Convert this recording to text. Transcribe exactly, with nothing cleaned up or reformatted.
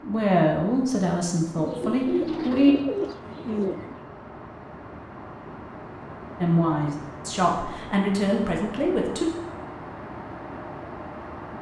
Well, said Alison thoughtfully, we... and wise, sharp, and returned presently with two